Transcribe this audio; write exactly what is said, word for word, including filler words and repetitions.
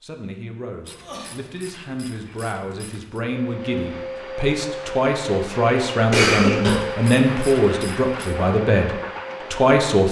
Suddenly he arose, lifted his hand to his brow as if his brain were giddy, paced twice or thrice round the dungeon, and then paused abruptly by the bed. Twice or